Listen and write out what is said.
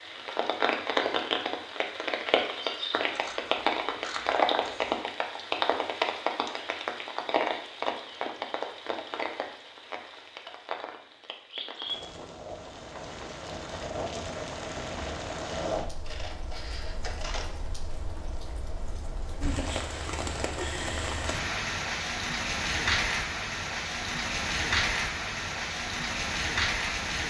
(no speech)